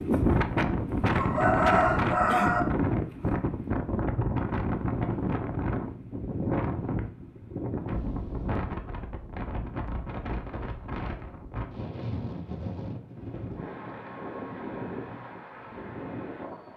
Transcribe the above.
(no speech)